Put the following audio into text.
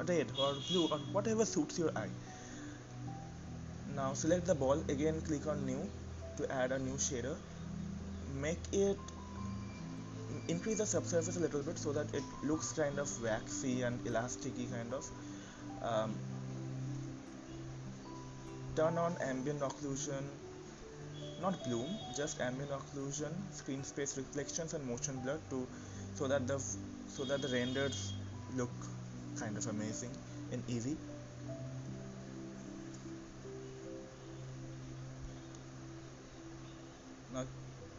red or blue or whatever suits your eye. Now select the ball, again click on new to add a new shader. Increase the subsurface a little bit so that it looks kind of waxy and elasticy kind of. Turn on ambient occlusion, not bloom, just ambient occlusion, screen space reflections and motion blur so that the renders look kind of amazing and easy. Now